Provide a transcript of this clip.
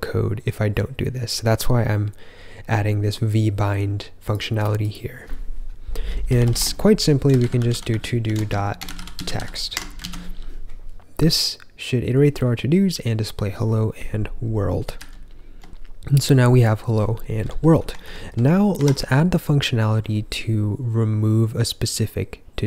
code if I don't do this. So that's why I'm adding this vbind functionality here. And quite simply, we can just do to-do.text. This should iterate through our to-dos and display hello and world. And so now we have hello and world. Now let's add the functionality to remove a specific to-do.